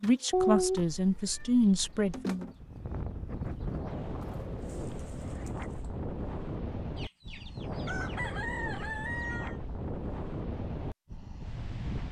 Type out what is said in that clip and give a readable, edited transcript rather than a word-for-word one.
Rich clusters and festoons spread from